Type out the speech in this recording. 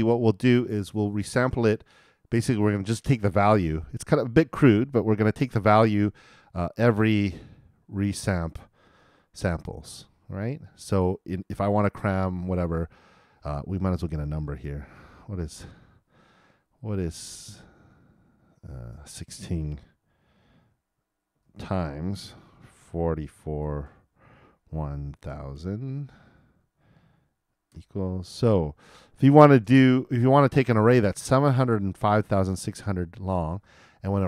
What we'll do is we'll resample it. Basically, we're going to just take the value. It's kind of a bit crude, but we're going to take the value every samples, right? So if I want to cram whatever, we might as well get a number here. What is 16 times 44 1000 equals, so if you want to take an array that's 705,600 long, and when